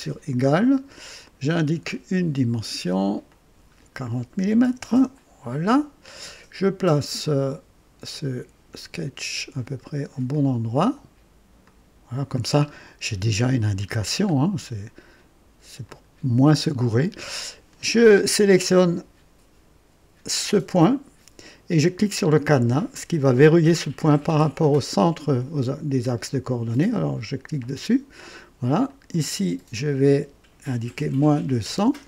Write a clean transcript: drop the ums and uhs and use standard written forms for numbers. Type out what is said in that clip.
sur égal, j'indique une dimension 40 mm, voilà, je place ce sketch à peu près au bon endroit, voilà, comme ça j'ai déjà une indication, hein, c'est pour moins se gourer. Je sélectionne ce point et je clique sur le cadenas, ce qui va verrouiller ce point par rapport au centre des axes de coordonnées. Alors je clique dessus, voilà, ici je vais indiquer moins 200,